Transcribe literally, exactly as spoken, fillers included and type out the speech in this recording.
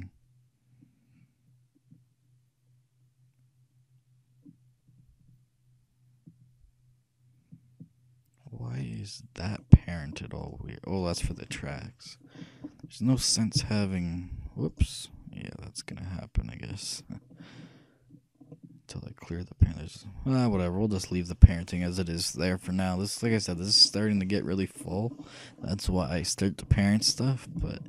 Why is that parented all weird? Oh, that's for the tracks. There's no sense having... Whoops. Yeah, that's gonna happen, I guess. Until I clear the parent. Ah, whatever. We'll just leave the parenting as it is there for now. This, like I said, this is starting to get really full. That's why I start the parent stuff, but